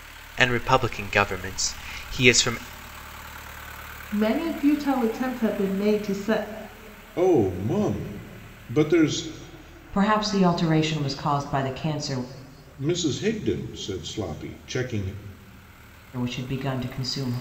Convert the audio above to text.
and Republican governments. He is from... Many futile attempts have been made to set... Oh, Mom, but there's... Perhaps the alteration was caused by the cancer... Mrs. Higdon, said Sloppy, checking... which had begun to consume her.